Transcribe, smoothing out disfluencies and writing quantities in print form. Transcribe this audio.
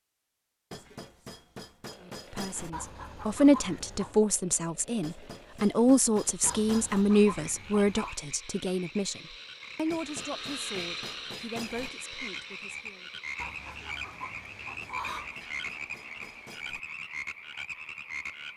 Persons often attempted to force themselves in, and all sorts of schemes and manoeuvres were adopted to gain admission. My lord has dropped his sword. He then broke its point with his heel.